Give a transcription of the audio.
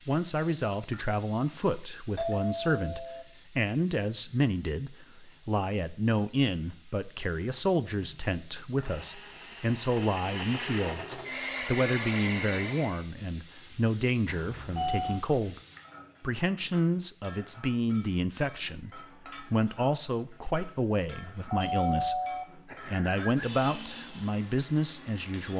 Once I resolved to travel on foot with one servant, and, as many did, lie at no inn, but carry a soldier's tent with us, and so lie in the fields, the weather being very warm, and no danger from taking cold. Apprehensions of its being the infection went also quite away with my illness, and I went about my business as usual.